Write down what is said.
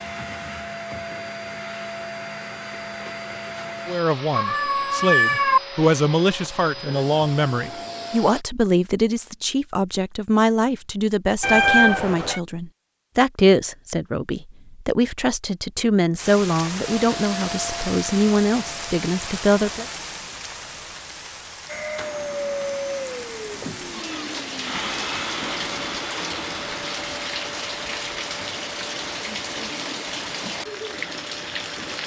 Aware of one, Slade, who has a malicious heart and a long memory. You ought to believe that it is the chief object of my life to do the best I can for my children. Fact is, said Roby, that we've trusted to 2 men so long that we don't know how to suppose anyone else big enough to fill their place.